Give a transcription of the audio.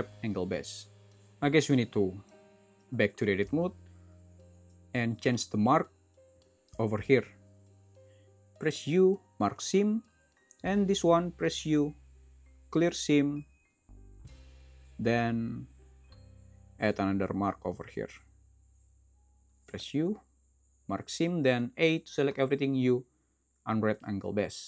angle base. I guess we need to back to the edit mode and change the mark over here. Press U, mark seam, and this one press U, clear seam, then add another mark over here. Press U, mark seam, then A to select everything, U, unwrap angle base.